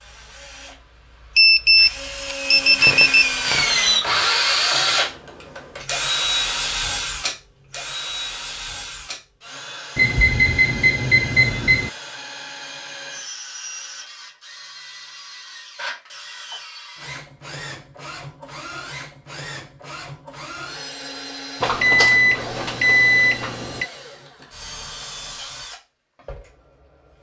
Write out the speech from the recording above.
(no speech)